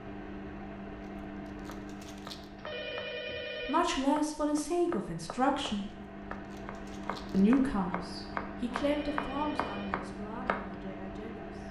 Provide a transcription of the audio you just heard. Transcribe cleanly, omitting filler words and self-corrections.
much less for the sake of instruction. The newcomers, he claimed the farms under his blood.